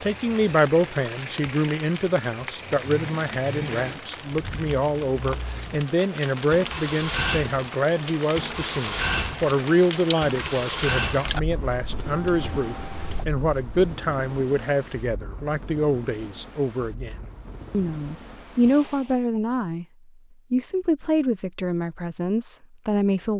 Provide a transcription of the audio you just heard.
Taking me by both hands, she drew me into the house, got rid of my hat and wraps, looked me all over, and then in a breath began to say how glad he was to see me, what a real delight it was to have got me at last under his roof, and what a good time we would have together, like the old days over again. No, you know far better than I. You simply played with Victor in my presence, that I may feel